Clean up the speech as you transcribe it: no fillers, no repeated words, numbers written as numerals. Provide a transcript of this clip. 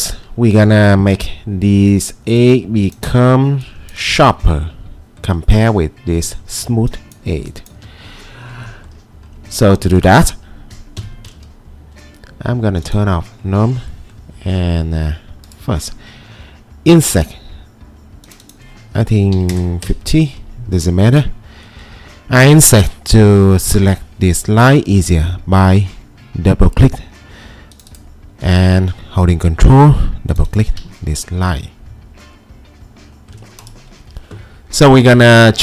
we're gonna make this egg become sharper compared with this smooth egg. So to do that, I'm gonna turn off GNOME and first insect, I think 50, doesn't matter. I insect to select this line easier by double click and holding Control, double click this line. So we're gonna